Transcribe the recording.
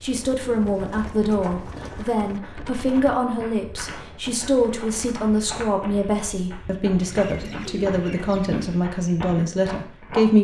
She stood for a moment at the door. Then, her finger on her lips, she stole to a seat on the squab near Bessie. Have been discovered, together with the contents of my cousin Dolly's letter, gave me